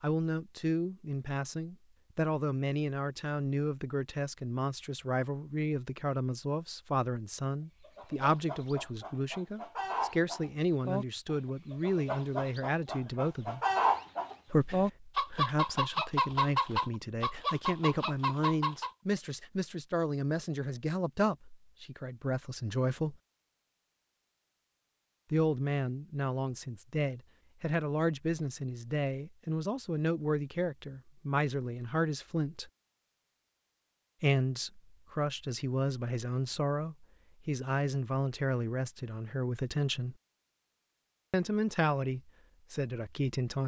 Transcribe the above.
I will note, too, in passing, that although many in our town knew of the grotesque and monstrous rivalry of the Karamazovs, father and son, the object of which was Grushenka, scarcely anyone understood what really underlay her attitude to both of them. Perhaps I shall take a knife with me today. I can't make up my mind. Mistress, darling, a messenger has galloped up, she cried, breathless and joyful. The old man, now long since dead, had had a large business in his day, and was also a noteworthy character, miserly and hard as flint. And, crushed as he was by his own sorrow, his eyes involuntarily rested on her with attention. Sentimentality, said Rakitin